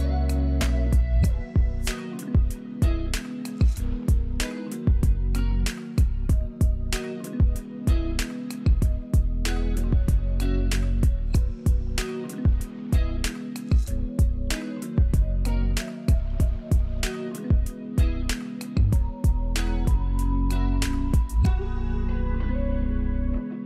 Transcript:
(no speech)